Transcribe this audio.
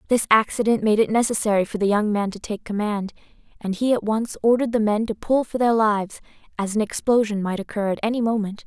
This accident made it necessary for the young man to take command, and he at once ordered the men to pull for their lives, as an explosion might occur at any moment.